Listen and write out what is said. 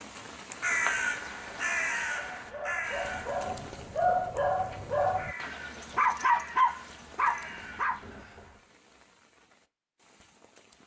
(no speech)